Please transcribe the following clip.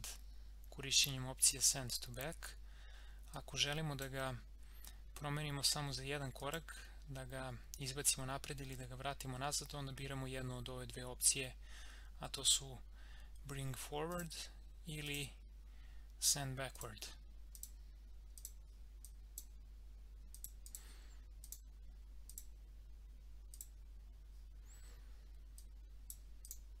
korišćenjem opcije Send to Back. Ako želimo da ga promenimo samo za jedan korak, da ga izbacimo napred ili da ga vratimo nazad, onda biramo jednu od ove dve opcije, a to su Bring Forward ili Send Backward.